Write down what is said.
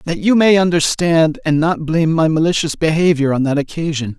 that you may understand and not blame my malicious behavior on that occasion.